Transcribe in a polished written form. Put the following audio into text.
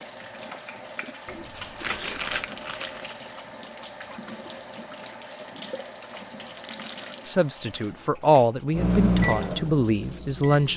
Substitute for all that we have been taught to believe is luncheon.